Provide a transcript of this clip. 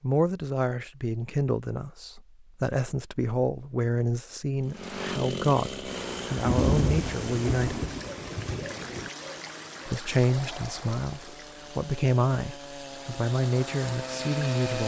More the desire should be enkindled in us, that essence to behold, wherein is seen how God and our own nature were united. Was changed and smiled. What became I, and by my nature an exceeding mutable